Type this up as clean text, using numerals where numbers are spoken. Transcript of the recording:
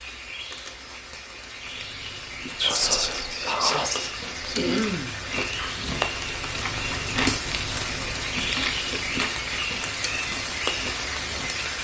(no speech)